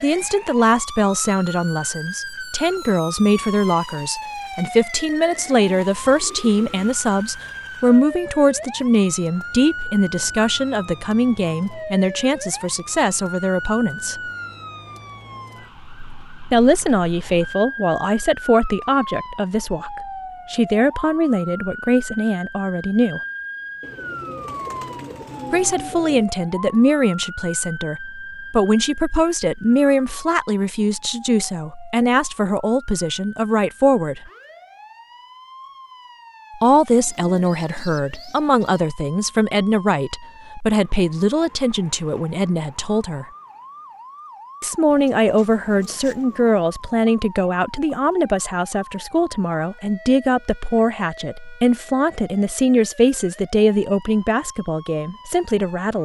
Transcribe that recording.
The instant the last bell sounded on lessons, 10 girls made for their lockers, and 15 minutes later the first team and the subs were moving towards the gymnasium, deep in the discussion of the coming game and their chances for success over their opponents. Now listen, all ye faithful, while I set forth the object of this walk. She thereupon related what Grace and Anne already knew. Grace had fully intended that Miriam should play center, but when she proposed it, Miriam flatly refused to do so and asked for her old position of right forward. All this Eleanor had heard, among other things, from Edna Wright, but had paid little attention to it when Edna had told her. This morning I overheard certain girls planning to go out to the omnibus house after school tomorrow and dig up the poor hatchet and flaunt it in the seniors' faces the day of the opening basketball game, simply to rattle